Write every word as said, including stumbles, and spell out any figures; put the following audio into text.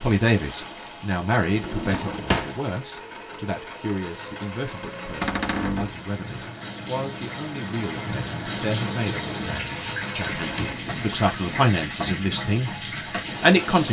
Polly Davis, now married, for better or for worse, to that curious invertebrate person, Buzz Revenant, was the only real friend Claire had made on this journey. Chapter eighteen. The tougher the finances of this thing. And it continued.